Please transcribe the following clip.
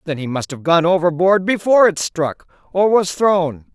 Then he must have gone overboard before it struck, or was thrown.